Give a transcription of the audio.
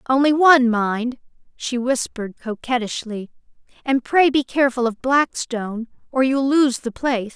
"Only one, mind," she whispered coquettishly. "And pray be careful of Blackstone, or you'll lose the place."